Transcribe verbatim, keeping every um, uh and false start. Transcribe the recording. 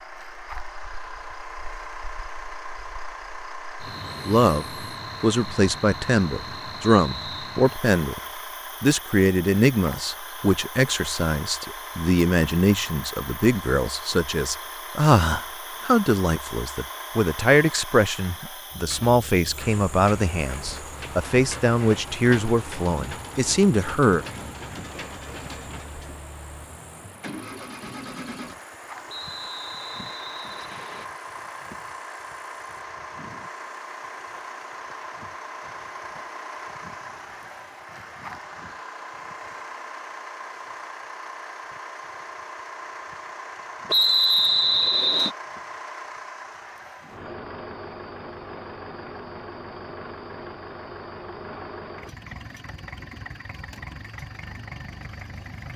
Love was replaced by tambour, drum, or pandal. This created enigmas, which exercised the imaginations of the big girls, such as, "Ah, how delightful is that?" With a tired expression, the small face came up out of the hands, a face down which tears were flowing. It seemed to her